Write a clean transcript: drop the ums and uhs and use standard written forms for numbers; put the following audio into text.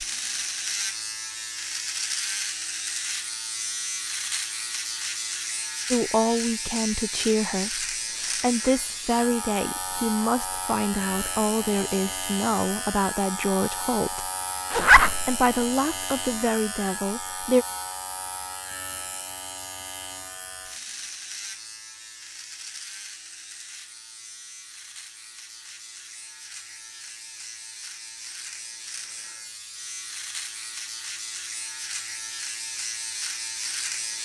Do all we can to cheer her, and this very day he must find out all there is to know about that George Holt. And by the luck of the very devil, there